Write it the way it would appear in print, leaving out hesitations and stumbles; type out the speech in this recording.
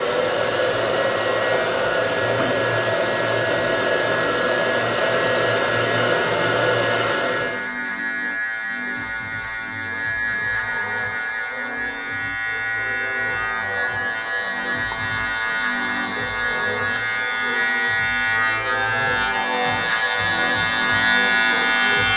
(no speech)